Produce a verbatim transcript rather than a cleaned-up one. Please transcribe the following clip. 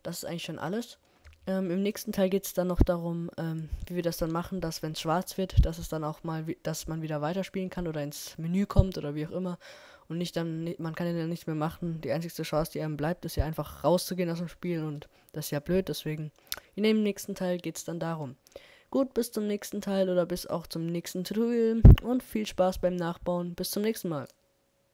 das ist eigentlich schon alles. Ähm, Im nächsten Teil geht es dann noch darum, ähm, wie wir das dann machen, dass wenn es schwarz wird, dass es dann auch mal, dass man wieder weiterspielen kann oder ins Menü kommt oder wie auch immer. Und nicht dann, man kann ja dann nichts mehr machen. Die einzige Chance, die einem bleibt, ist ja einfach rauszugehen aus dem Spiel und das ist ja blöd. Deswegen, in dem nächsten Teil geht es dann darum. Gut, bis zum nächsten Teil oder bis auch zum nächsten Tutorial und viel Spaß beim Nachbauen. Bis zum nächsten Mal.